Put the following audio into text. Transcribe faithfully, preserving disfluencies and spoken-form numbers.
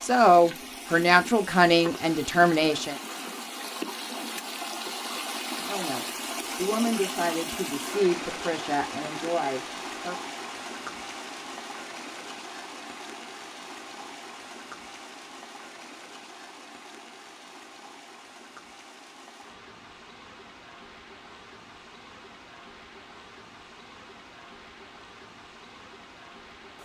So, her natural cunning and determination. Oh no. The woman decided to deceive Patricia and enjoy her.